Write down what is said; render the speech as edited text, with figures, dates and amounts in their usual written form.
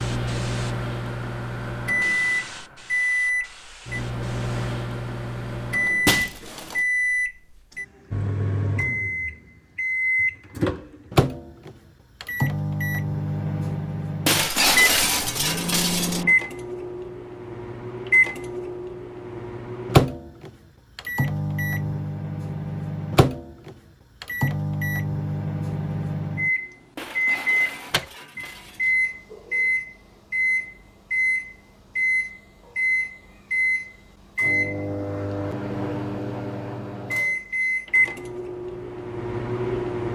(no speech)